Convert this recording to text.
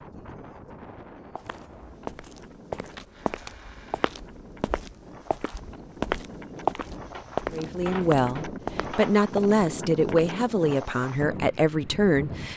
Bravely and well, but not the less did it weigh heavily upon her at every turn